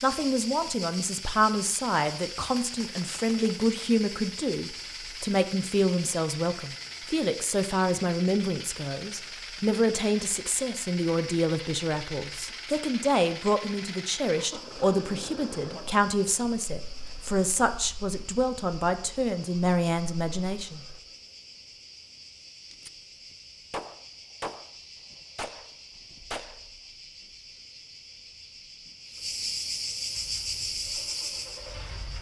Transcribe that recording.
Nothing was wanting on Mrs. Palmer's side that constant and friendly good humour could do to make them feel themselves welcome. Felix, so far as my remembrance goes, never attained to success in the ordeal of bitter apples. Second day brought them into the cherished, or the prohibited, county of Somerset, for as such was it dwelt on by turns in Marianne's imagination.